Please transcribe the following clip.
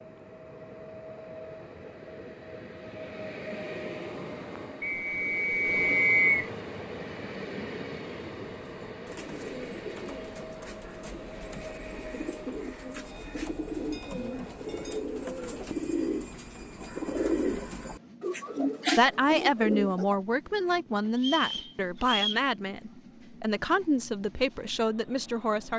That I ever knew a more workmanlike one than that, by a madman. And the contents of the paper showed that Mr. Horace